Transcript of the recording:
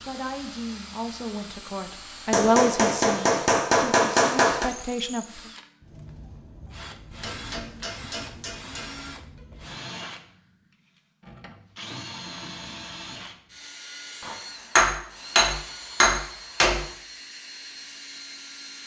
Sadaijin also went to court, as well as his son, due to some expectation of